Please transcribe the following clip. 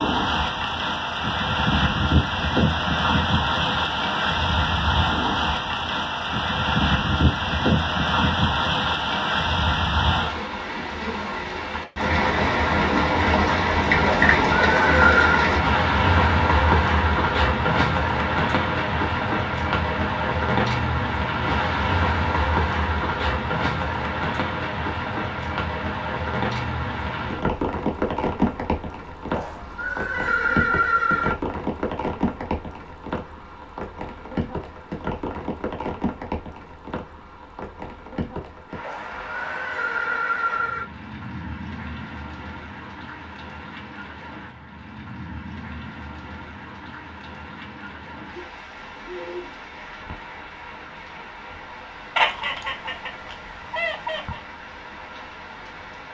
(no speech)